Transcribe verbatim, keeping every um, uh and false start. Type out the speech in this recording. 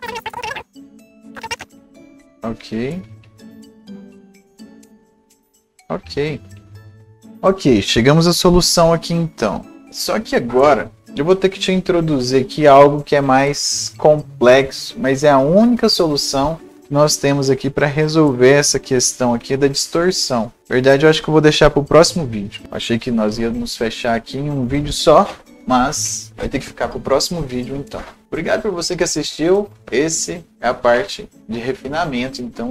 Ok. Ok. Ok, chegamos à solução aqui então. Só que agora eu vou ter que te introduzir aqui algo que é mais complexo, mas é a única solução que nós temos aqui para resolver essa questão aqui da distorção. Na verdade, eu acho que eu vou deixar para o próximo vídeo. Achei que nós íamos fechar aqui em um vídeo só, mas vai ter que ficar para o próximo vídeo então. Obrigado por você que assistiu. Esse é a parte de refinamento então